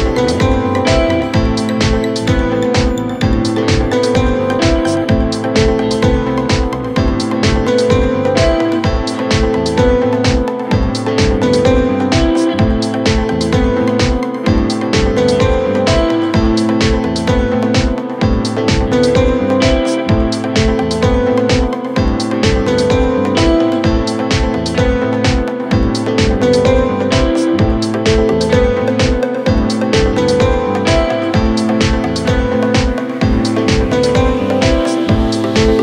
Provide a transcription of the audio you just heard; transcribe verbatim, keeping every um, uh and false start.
(no speech)